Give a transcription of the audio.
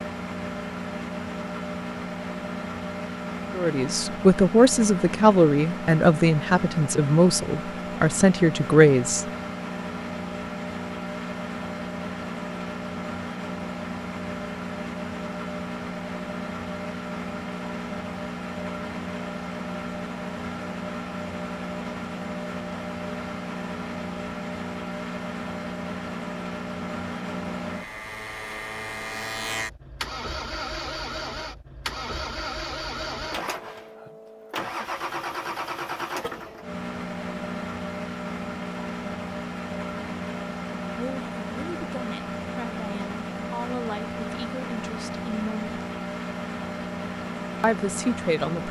With the horses of the cavalry and of the inhabitants of Mosul, are sent here to graze. The sea trade on the